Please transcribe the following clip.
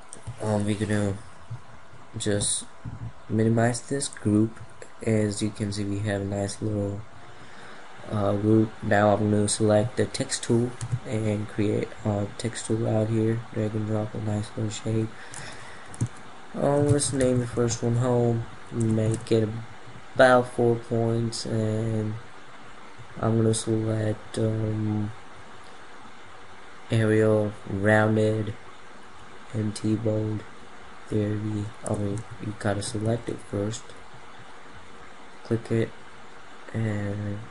we're gonna just minimize this group. As you can see, we have a nice little group. Now I'm going to select the text tool and create a text tool out here. Drag and drop a nice little shape. Let's name the first one home. Make it about 4 points, and I'm going to select Arial, rounded, and T-bold. You gotta select it first. Click it and